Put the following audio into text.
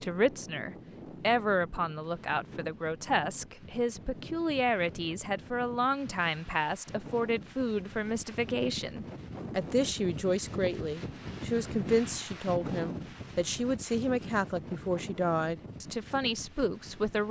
To Ritzner, ever upon the lookout for the grotesque, his peculiarities had for a long time past afforded food for mystification. At this she rejoiced greatly. She was convinced, she told him, that she would see him a Catholic before she died. To funny spooks with a